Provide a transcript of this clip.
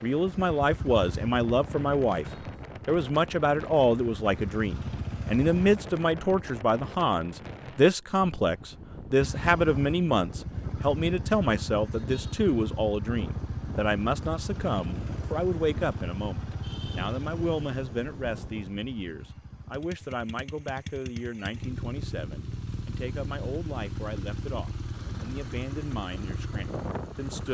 Real as my life was, and my love for my wife, there was much about it all that was like a dream. And in the midst of my tortures by the Hans, this complex, this habit of many months, helped me to tell myself that this too was all a dream, that I must not succumb, for I would wake up in a moment. Now that my Wilma has been at rest these many years, I wish that I might go back to the year 1927 and take up my old life where I left it off, in the abandoned mine near Scranton. Then stood